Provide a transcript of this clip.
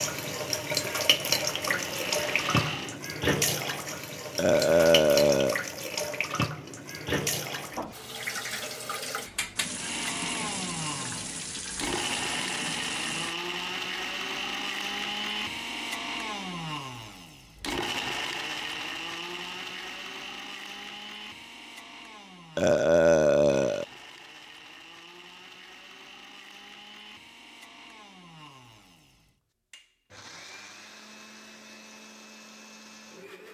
(no speech)